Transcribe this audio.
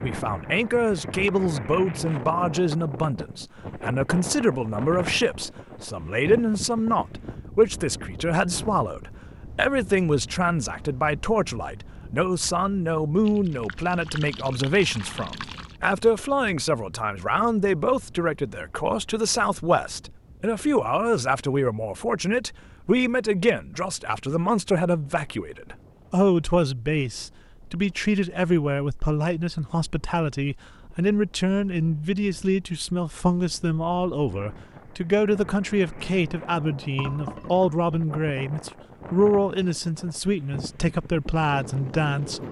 We found anchors, cables, boats, and barges in abundance, and a considerable number of ships, some laden and some not, which this creature had swallowed. Everything was transacted by torchlight, no sun, no moon, no planet to make observations from. After flying several times round, they both directed their course to the southwest. In a few hours after we were more fortunate, we met again just after the monster had evacuated. Oh, 'twas base, to be treated everywhere with politeness and hospitality, and in return invidiously to smell fungus them all over, to go to the country of Kate of Aberdeen, of Auld Robin Gray, and its rural innocence and sweetness, take up their plaids and dance,